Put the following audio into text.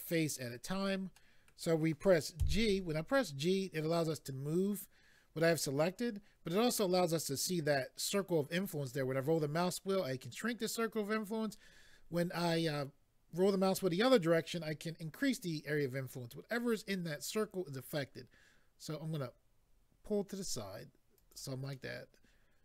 face at a time. So we press G. When I press G, it allows us to move what I have selected, but it also allows us to see that circle of influence there. When I roll the mouse wheel, I can shrink the circle of influence. When I roll the mouse wheel the other direction, I can increase the area of influence. Whatever is in that circle is affected. So I'm going to pull to the side, something like that.